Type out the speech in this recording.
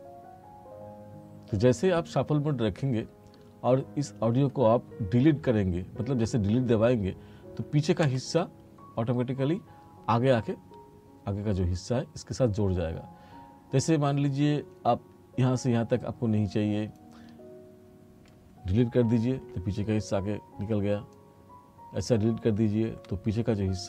तो जैसे आप शफल मोड रखेंगे और इस ऑडियो को आप डिलीट करेंगे, मतलब जैसे डिलीट दबाएंगे तो पीछे का हिस्सा ऑटोमेटिकली आगे आके आगे का जो हिस्सा है इसके साथ जोड़ जाएगा। जैसे मान लीजिए आप यहाँ से यहाँ तक आपको नहीं चाहिए, डिलीट कर दीजिए तो पीछे का हिस्सा आगे निकल गया। ऐसा डिलीट कर दीजिए तो पीछे का जो हिस्सा